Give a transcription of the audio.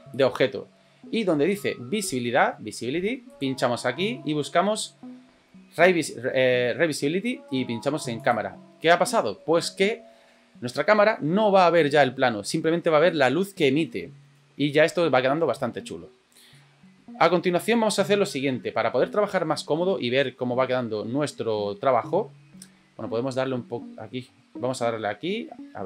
de objeto. Y donde dice visibilidad, visibility, pinchamos aquí y buscamos revisibility y pinchamos en cámara. ¿Qué ha pasado? Pues que nuestra cámara no va a ver ya el plano, simplemente va a ver la luz que emite. Y ya esto va quedando bastante chulo. A continuación vamos a hacer lo siguiente. Para poder trabajar más cómodo y ver cómo va quedando nuestro trabajo, bueno, podemos darle un poco aquí. Vamos a darle aquí,